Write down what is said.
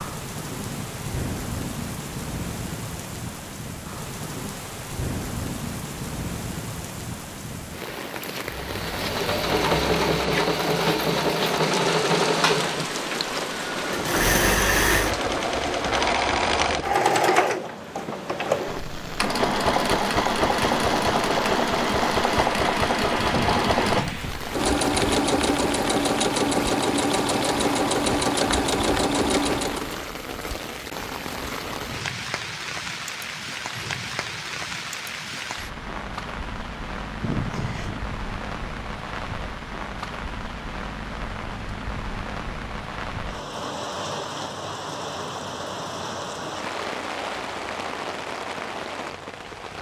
(no speech)